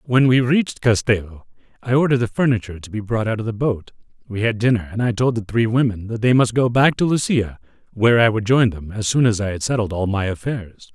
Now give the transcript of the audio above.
When we reached Castello, I ordered the furniture to be brought out of the boat. We had dinner, and I told the 3 women that they must go back to Lucia, where I would join them as soon as I had settled all my affairs.